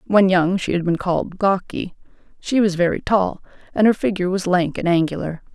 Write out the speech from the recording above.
When young, she had been called gawky. She was very tall, and her figure was lank and angular.